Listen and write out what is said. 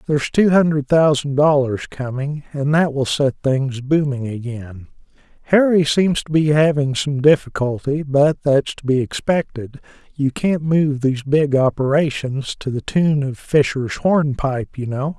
There's $200,000 coming, and that will set things booming again. Harry seems to be having some difficulty, but that's to be expected. You can't move these big operations to the tune of Fisher's hornpipe, you know.